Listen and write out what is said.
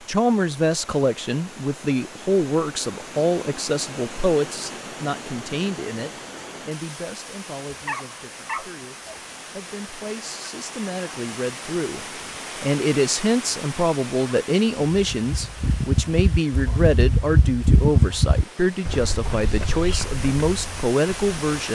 Chalmers' vast collection, with the whole works of all accessible poets not contained in it, and the best anthologies of different periods, have been twice systematically read through, and it is hence improbable that any omissions, which may be regretted, are due to oversight, or to justify the choice of the most poetical version